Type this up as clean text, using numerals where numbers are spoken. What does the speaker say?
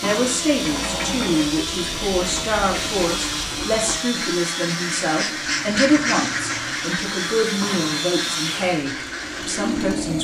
There were stables, too, which his poor starved horse, less scrupulous than himself, entered at once, and took a good meal of oats and hay. Some persons